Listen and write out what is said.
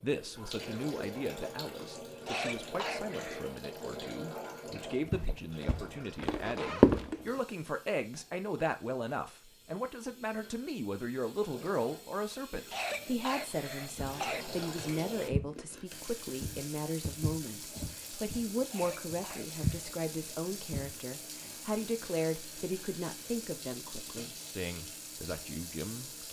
This was such a new idea to Alice that she was quite silent for a minute or two, which gave the pigeon the opportunity of adding, "You're looking for eggs, I know that well enough. And what does it matter to me whether you're a little girl or a serpent?" He had said of himself that he was never able to speak quickly in matters of moment, but he would more correctly have described his own character had he declared that he could not think of them quickly. Saying, "Is that you, Jim?"